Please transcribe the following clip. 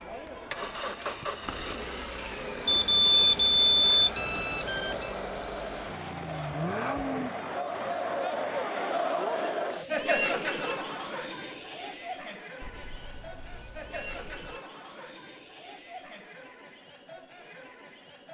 (no speech)